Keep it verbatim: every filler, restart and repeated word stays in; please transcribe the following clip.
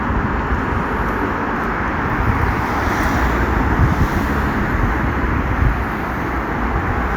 (no speech)